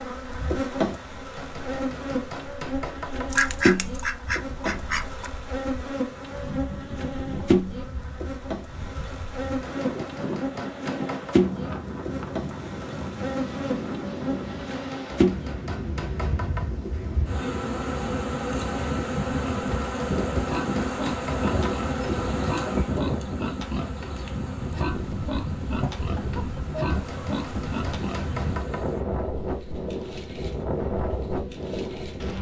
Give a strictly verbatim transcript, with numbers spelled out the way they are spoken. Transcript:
(no speech)